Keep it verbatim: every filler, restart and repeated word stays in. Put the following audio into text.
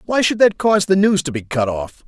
Why should that cause the news to be cut off?